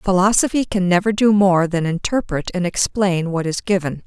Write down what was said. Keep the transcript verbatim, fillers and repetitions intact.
Philosophy can never do more than interpret and explain what is given.